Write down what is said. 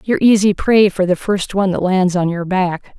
You're easy prey for the first one that lands on your back.